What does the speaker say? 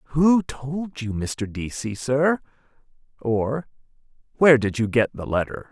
"Who told you, Mr. Deasy, sir?" or "Where did you get the letter?"